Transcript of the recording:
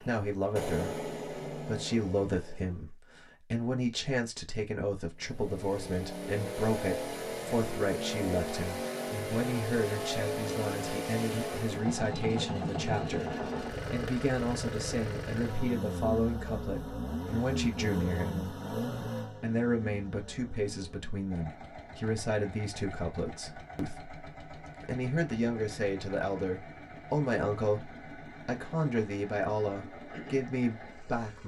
Now he loveth her, but she loatheth him. And when he chanced to take an oath of triple divorcement, and broke it, forthright she left him. And when he heard her chant these lines, he ended his recitation of the chapter, and began also to sing, and repeated the following couplet. And when she drew near him, and there remained but 2 paces between them, he recited these 2 couplets. And he heard the younger say to the elder, O my uncle, I conjure thee by Allah, give me back